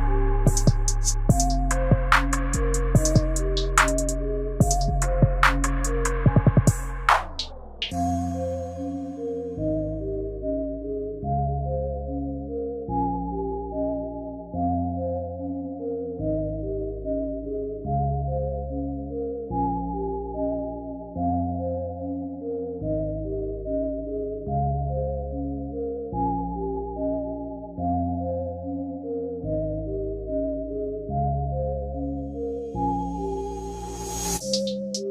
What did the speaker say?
(no speech)